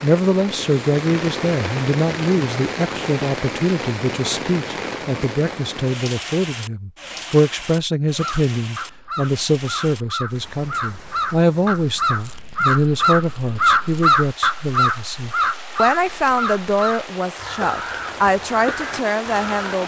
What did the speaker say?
Nevertheless, Sir Gregory was there, and did not lose the excellent opportunity which a speech at the breakfast table afforded him for expressing his opinion on the civil service of his country. I have always thought that in his heart of hearts he regrets the legacy. When I found the door was shut, I tried to turn the handle